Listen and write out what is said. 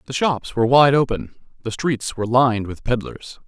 The shops were wide open. The streets were lined with peddlers.